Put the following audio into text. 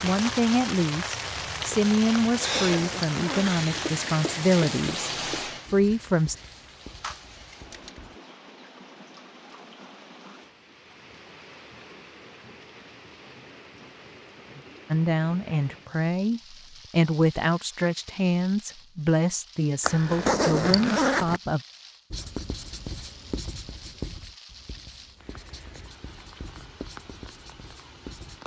One thing at least, Simeon was free from economic responsibilities, free from down and pray, and with outstretched hands bless the assembled pilgrims top of